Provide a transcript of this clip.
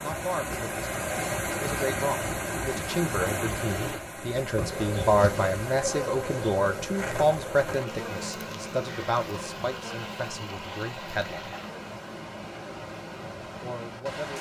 Not far from it was a great rock, which a chamber had been hewn, the entrance being barred by a massive oaken door 2 palms' breadth in thickness, studded about with spikes and fastened with a great padlock. Or whatever